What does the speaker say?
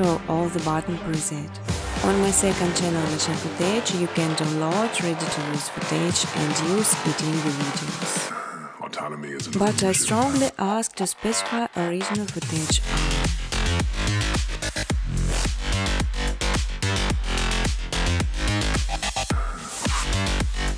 all the button preset. On my second channel Version Footage you can download ready-to-use footage and use it in your videos. But I strongly ask to specify original footage.